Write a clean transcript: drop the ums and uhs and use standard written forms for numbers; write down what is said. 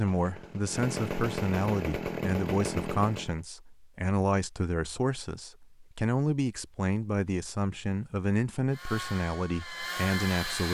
Furthermore, the sense of personality and the voice of conscience, analyzed to their sources, can only be explained by the assumption of an infinite personality and an absolute